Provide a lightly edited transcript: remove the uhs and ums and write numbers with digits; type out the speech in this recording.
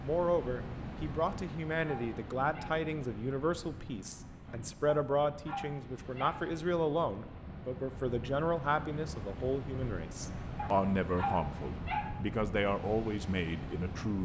Moreover, he brought to humanity the glad tidings of universal peace, and spread abroad teachings which were not for Israel alone, but were for the general happiness of the whole human race. Are never harmful, because they are always made in a true